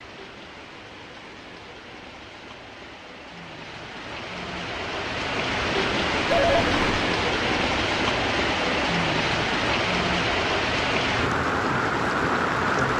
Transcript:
(no speech)